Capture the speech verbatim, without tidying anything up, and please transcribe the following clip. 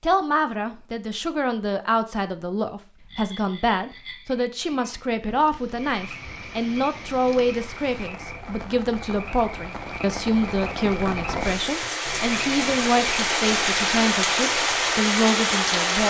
Tell Mavra that the sugar on the outside of the loaf has gone bad, so that she must scrape it off with a knife, and not throw away the scrapings, but give them to the poultry." He assumed the careworn expression, and he even wiped his face with his handkerchief, then rolled it into a ball.